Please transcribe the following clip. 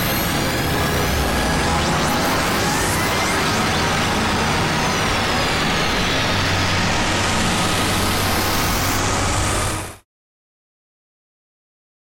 (no speech)